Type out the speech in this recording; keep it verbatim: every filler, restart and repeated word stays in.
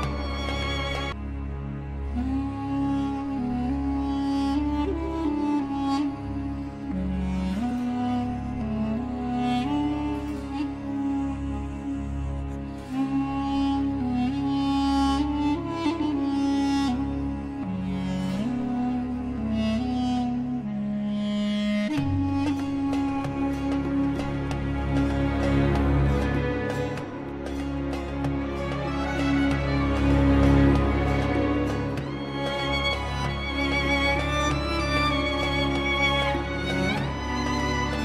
(no speech)